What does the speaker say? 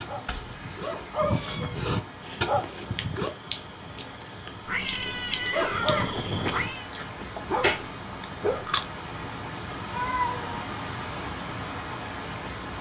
(no speech)